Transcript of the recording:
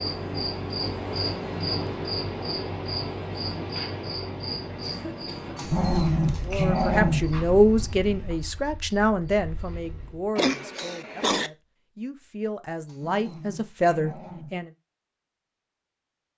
Or perhaps your nose getting a scratch now and then from a gorgeous gold epaulet. You feel as light as a feather and